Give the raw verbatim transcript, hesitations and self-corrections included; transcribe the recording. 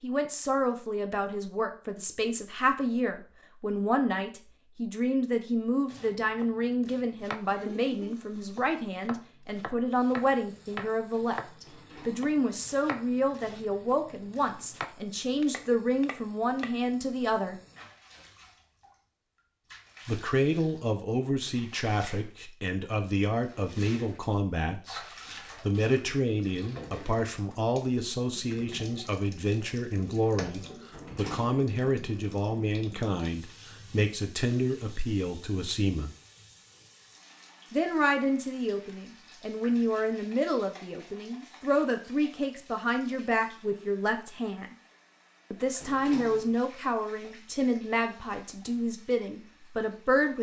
He went sorrowfully about his work for the space of half a year, when one night he dreamed that he moved the diamond ring given him by the maiden from his right hand and put it on the wedding finger of the left. The dream was so real that he awoke at once and changed the ring from one hand to the other. The cradle of oversea traffic and of the art of naval combats, the Mediterranean, apart from all the associations of adventure and glory, the common heritage of all mankind, makes a tender appeal to a seaman. Then ride into the opening, and when you are in the middle of the opening, throw the three cakes behind your back with your left hand. But this time there was no cowering, timid magpie to do his bidding, but a bird with